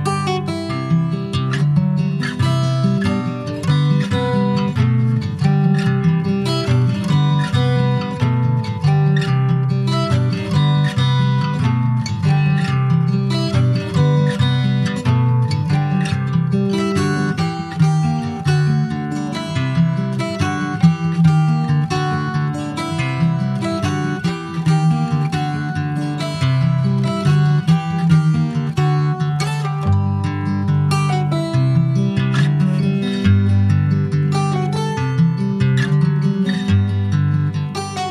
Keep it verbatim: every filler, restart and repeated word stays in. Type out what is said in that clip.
(no speech)